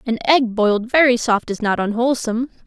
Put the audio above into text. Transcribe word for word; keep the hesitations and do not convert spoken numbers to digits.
An egg boiled very soft is not unwholesome.